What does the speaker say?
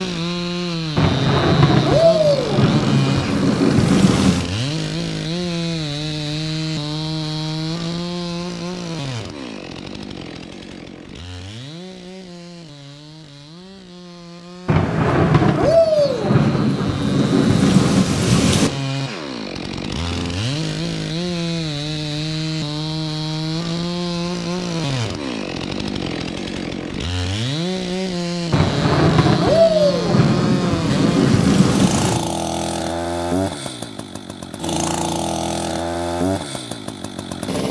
(no speech)